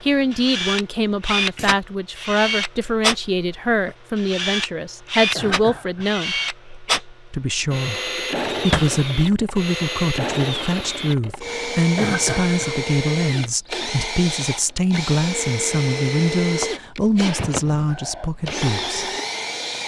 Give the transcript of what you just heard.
Here indeed one came upon the fact which forever differentiated her from the adventuress, had Sir Wilfrid known. To be sure, it was a beautiful little cottage with a thatched roof, and little spires at the gable ends, and pieces of stained glass in some of the windows, almost as large as pocket books.